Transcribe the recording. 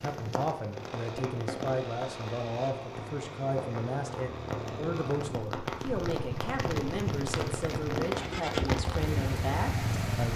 happens often when I've taken his spyglass and gone aloft at the first cry from the masthead, order the boats forward. You'll make a capital member, said Silverbridge, patting his friend on the back.